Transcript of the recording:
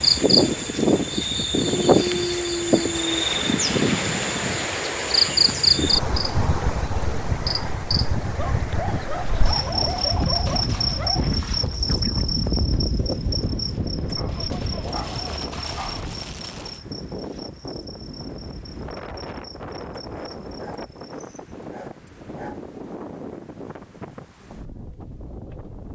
(no speech)